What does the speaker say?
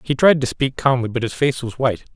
He tried to speak calmly, but his face was white.